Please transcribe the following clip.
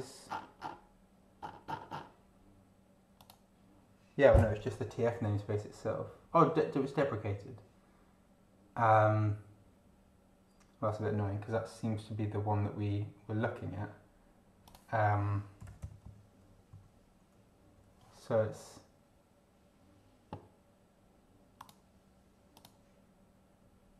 Yeah, well, no, it's just the TF namespace itself. Oh, it was deprecated. Well, that's a bit annoying because that seems to be the one that we were looking at. So it's